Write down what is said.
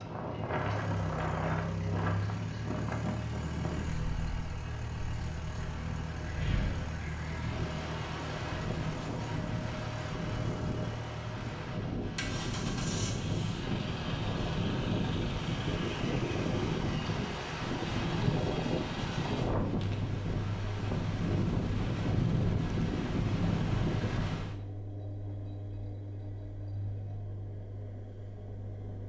(no speech)